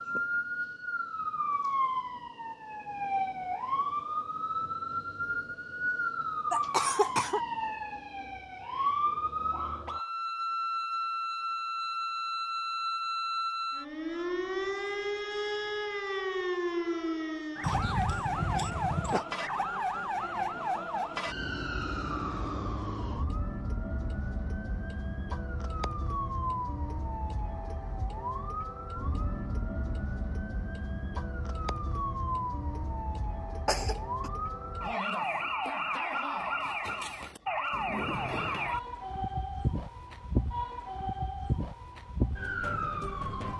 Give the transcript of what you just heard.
(no speech)